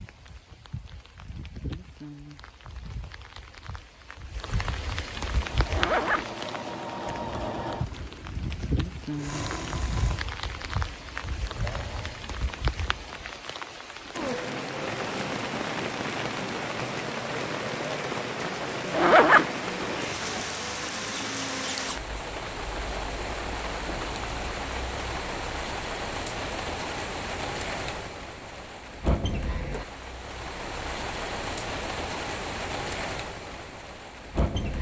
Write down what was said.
Uhum. Uhum.